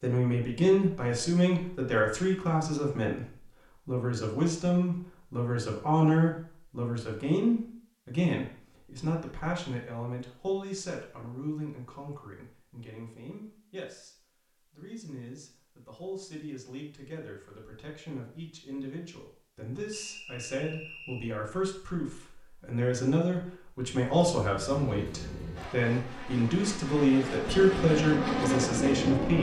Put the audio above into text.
Then we may begin by assuming that there are 3 classes of men: lovers of wisdom, lovers of honor, lovers of gain. Again, is not the passionate element wholly set on ruling and conquering and getting fame? Yes. The reason is that the whole city is leagued together for the protection of each individual. Then this, I said, will be our first proof, and there is another which may also have some weight. Then, be induced to believe that pure pleasure is a cessation of pain.